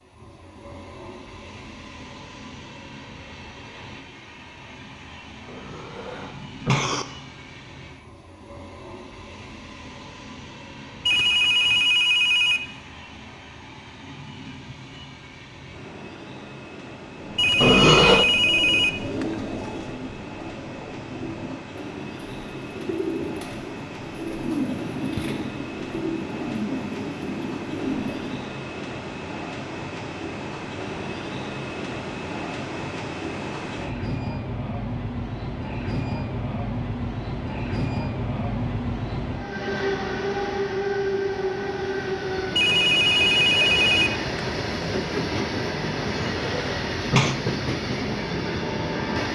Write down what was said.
(no speech)